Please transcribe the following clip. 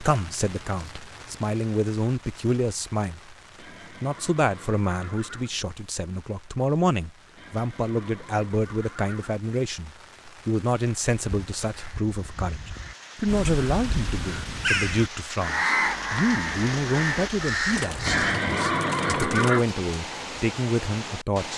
"Come," said the Count, smiling with his own peculiar smile. "Not so bad for a man who is to be shot at 7 o'clock tomorrow morning." Vampa looked at Albert with a kind of admiration. He was not insensible to such proof of courage. "You would not have allowed him to go," said the Duke to Franz. "You, who know Rome better than he does." Peppino went away, taking with him a torch